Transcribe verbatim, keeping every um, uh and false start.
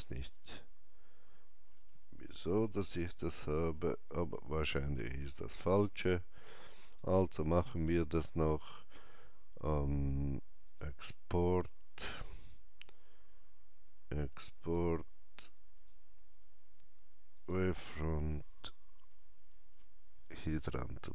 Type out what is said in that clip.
nicht, wieso dass ich das habe, aber wahrscheinlich ist das falsche. Also machen wir das noch. Ähm, Export, Export, Wavefront, hier dran.